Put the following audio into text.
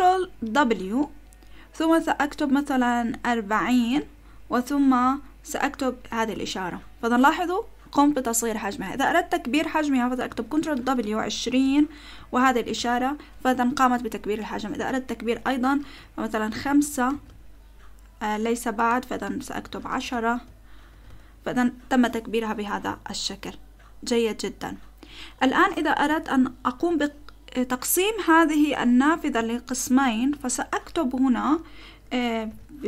W ثم سأكتب مثلا 40 وثم سأكتب هذه الإشارة. فنلاحظوا قمت بتصغير حجمها. إذا أردت تكبير حجمها فسأكتب كنترول W 20 وهذه الإشارة، فإذا قامت بتكبير الحجم. إذا أردت تكبير أيضا فمثلا 5 ليس بعد، فإذا سأكتب 10، فإذا تم تكبيرها بهذا الشكل. جيد جدا. الآن إذا أردت أن أقوم بتقسيم هذه النافذة لقسمين فسأكتب هنا